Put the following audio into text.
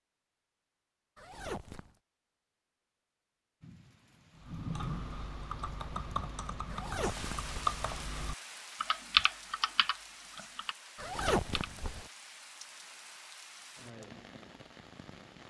(no speech)